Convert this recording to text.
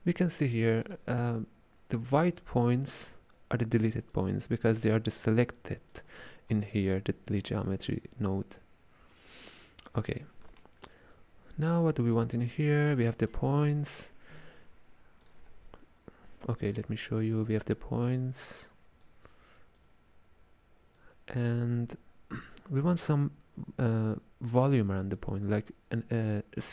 We can see here the white points are the deleted points because they are deselected in here, the delete geometry node. Okay, now what do we want in here? We have the points. Okay, let me show you. We have the points and we want some volume around the point, like a